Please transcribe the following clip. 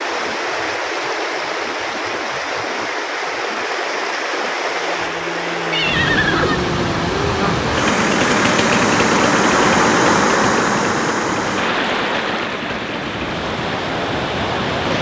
(no speech)